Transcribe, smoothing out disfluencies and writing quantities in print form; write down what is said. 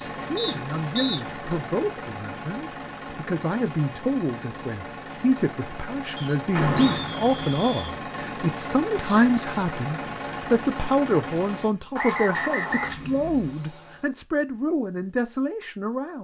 I'm really provoked, my friend, because I have been told that when heated with passion, as these beasts often are, it sometimes happens that the powder horns on top of their heads explode and spread ruin and desolation around.